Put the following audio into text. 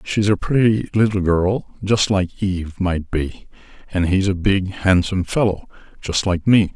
She's a pretty little girl, just like Eve might be, and he's a big, handsome fellow, just like me.